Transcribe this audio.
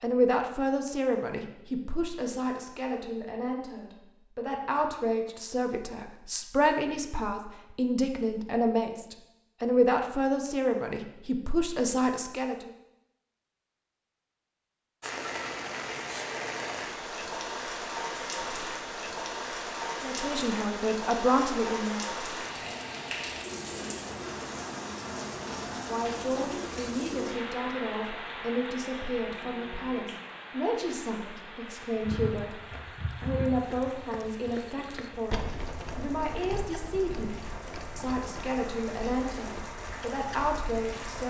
and without further ceremony he pushed aside the skeleton and entered. But that outraged servitor sprang in his path, indignant and amazed, and without further ceremony he pushed aside the skeleton. Citation, however, abruptly enough. While George immediately darted off and disappeared from the palace. "Regicide!" exclaimed Hubert, holding up both hands in affected horror. "Do my ears deceive me?" sighed the skeleton and entered. But that outraged